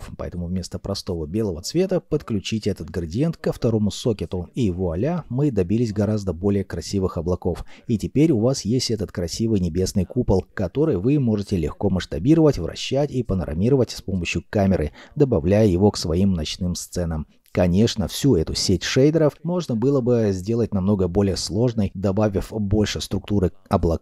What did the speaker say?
Поэтому вместо простого белого цвета подключите этот градиент ко второму сокету. И вуаля, мы добились гораздо более красивых облаков. И теперь у вас есть этот красивый небесный купол, который вы можете легко масштабировать, вращать и панорамировать с помощью камеры, добавляя его к своим ночным сценам. Конечно, всю эту сеть шейдеров можно было бы сделать намного более сложной, добавив больше структуры облаков